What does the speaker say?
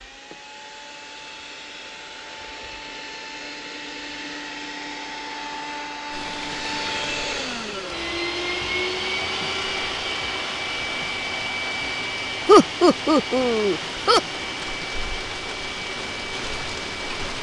(no speech)